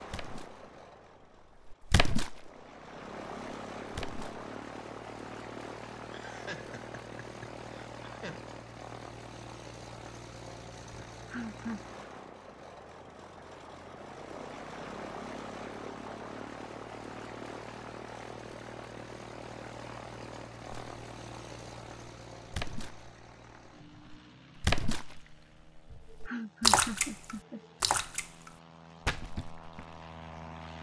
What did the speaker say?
(no speech)